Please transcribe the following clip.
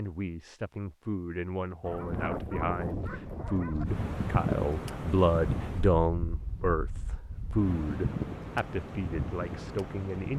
and we stuffing food in one hole and out behind. Food, Kyle, blood, dung, earth, food. Have to feed it like stoking an